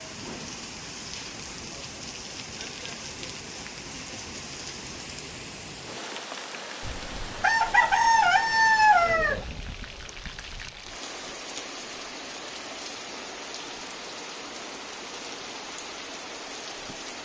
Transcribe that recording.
(no speech)